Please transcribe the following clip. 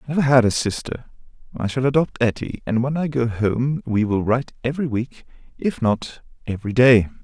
I've had a sister. I shall adopt Etty, and when I go home we will write every week, if not every day.